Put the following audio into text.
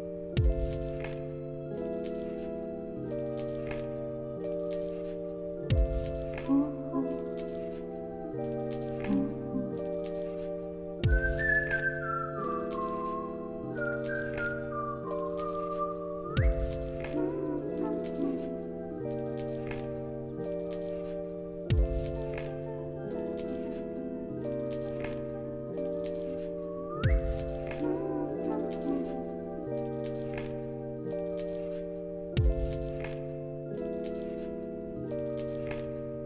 (no speech)